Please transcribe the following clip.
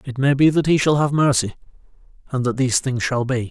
It may be that he shall have mercy, and that these things shall be.